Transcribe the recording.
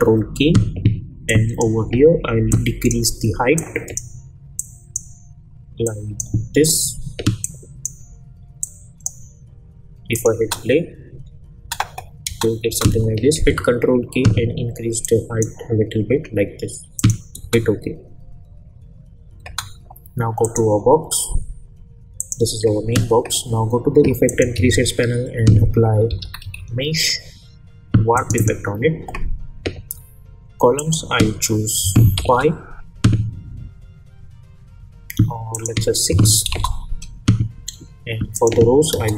Control K, and over here I'll decrease the height like this. If I hit play, you'll get something like this. Hit Control K and increase the height a little bit like this. Hit OK. Now go to our box. This is our main box. Now go to the effect and presets panel and apply mesh warp effect on it. Columns, I'll choose 5 or let's say 6, and for the rows I'll